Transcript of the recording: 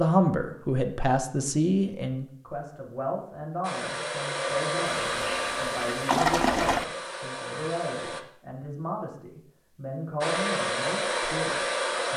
the Humber, who had passed the sea in quest of wealth and honor, and his modesty, men called him a